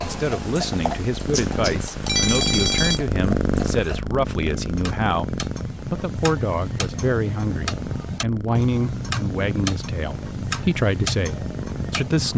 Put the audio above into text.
Instead of listening to his good advice, Pinocchio turned to him and said as roughly as he knew how: But the poor dog was very hungry, and whining and wagging his tail, he tried to say, "Should this